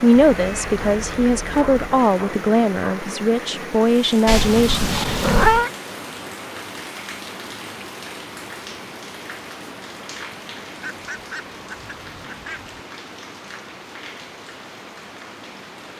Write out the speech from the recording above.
We know this because he has covered all with the glamour of his rich, boyish imagination.